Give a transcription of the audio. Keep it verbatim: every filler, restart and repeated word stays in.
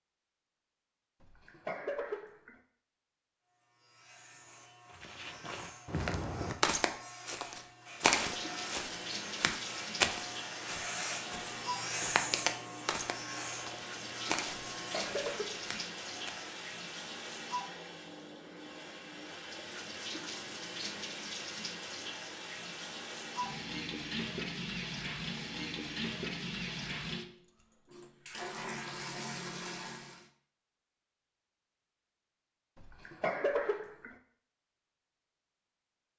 (no speech)